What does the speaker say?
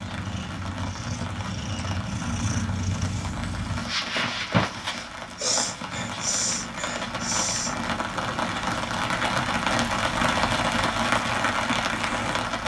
(no speech)